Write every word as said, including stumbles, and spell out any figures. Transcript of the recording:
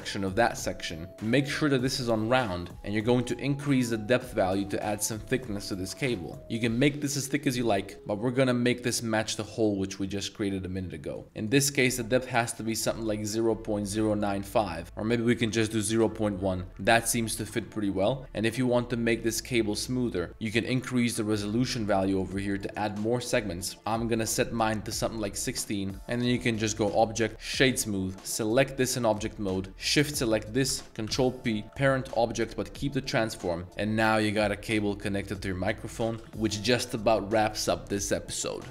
of that section. Make sure that this is on round, and you're going to increase the depth value to add some thickness to this cable. You can make this as thick as you like, but we're gonna make this match the hole which we just created a minute ago. In this case, the depth has to be something like zero point zero nine five, or maybe we can just do zero point one. That seems to fit pretty well. And if you want to make this cable smoother, you can increase the resolution value over here to add more segments. I'm gonna set mine to something like sixteen, and then you can just go object, shade smooth, select this in object mode, shift select this, control P, parent object, but keep the transform, and now you got a cable connected to your microphone, which just about wraps up this episode.